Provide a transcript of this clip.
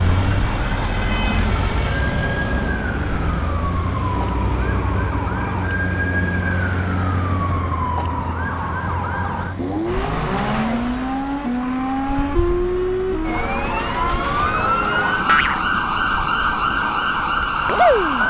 (no speech)